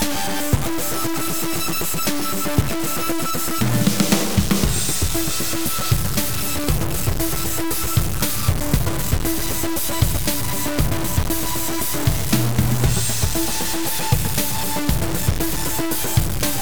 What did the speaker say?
(no speech)